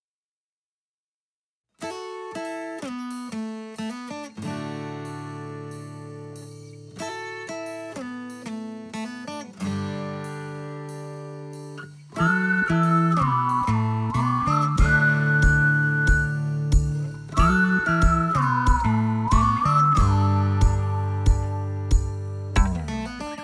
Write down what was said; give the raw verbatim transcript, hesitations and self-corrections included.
(no speech)